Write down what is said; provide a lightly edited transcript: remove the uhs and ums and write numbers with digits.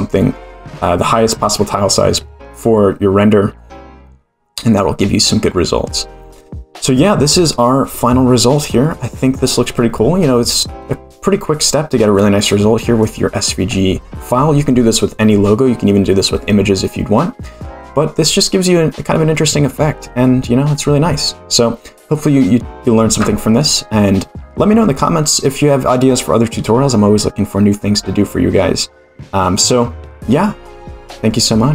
something, the highest possible tile size for your render, and that'll give you some good results. So yeah, this is our final result here. I think this looks pretty cool. You know, it's a pretty quick step to get a really nice result here with your SVG file. You can do this with any logo. You can even do this with images if you'd want. But this just gives you kind of an interesting effect, and you know, it's really nice. So hopefully you learned something from this, and let me know in the comments if you have ideas for other tutorials. I'm always looking for new things to do for you guys. So yeah, thank you so much.